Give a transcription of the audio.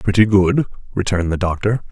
"Pretty good," returned the doctor.